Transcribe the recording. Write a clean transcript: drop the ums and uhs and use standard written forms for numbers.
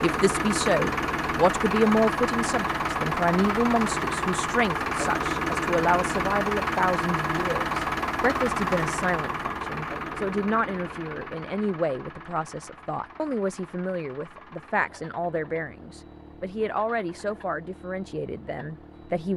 If this be so, what could be a more fitting subject than primeval monsters whose strength is such as to allow a survival of thousands of years? Breakfast had been a silent function, so it did not interfere in any way with the process of thought. Not only was he familiar with the facts in all their bearings, but he had already so far differentiated them that he